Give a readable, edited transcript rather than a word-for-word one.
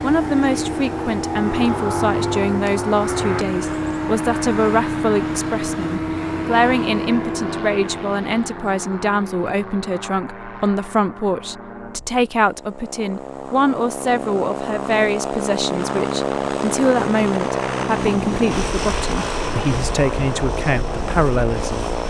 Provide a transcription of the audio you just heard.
One of the most frequent and painful sights during those last 2 days was that of a wrathful expressman, glaring in impotent rage while an enterprising damsel opened her trunk on the front porch to take out or put in one or several of her various possessions which, until that moment, had been completely forgotten. He has taken into account the parallelism